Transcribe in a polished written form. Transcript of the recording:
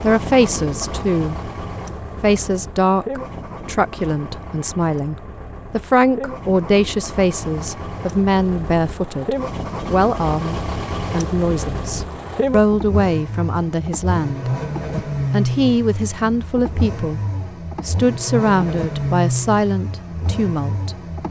There are faces, too. Faces dark, truculent and smiling. The frank, audacious faces of men barefooted, well-armed and noiseless, rolled away from under his land. And he, with his handful of people, stood surrounded by a silent tumult